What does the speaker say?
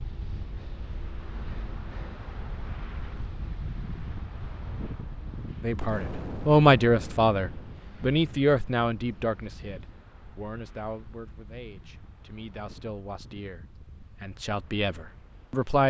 They parted. O my dearest father, beneath the earth now in deep darkness hid, worn as thou wert with age, to me thou still wast dear, and shalt be ever. Replied